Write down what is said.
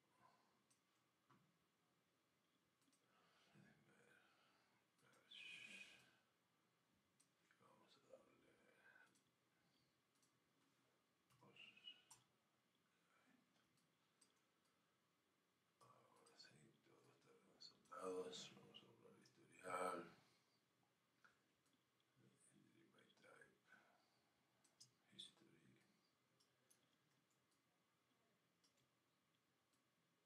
Vamos a darle ahora sí, todos están resultados. Vamos a borrar el historial, entry by type, history.